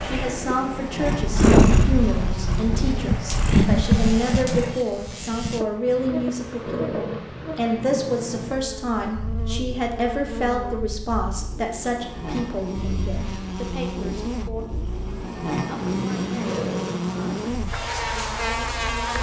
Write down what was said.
She has sung for churches, funerals, and teachers, but she had never before sung for a really musical people. And this was the first time she had ever felt the response that such people would get. The papers